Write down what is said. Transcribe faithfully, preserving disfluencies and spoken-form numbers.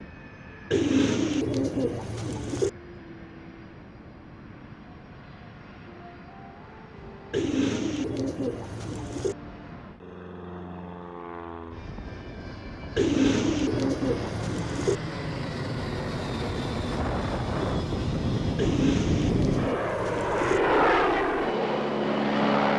(no speech)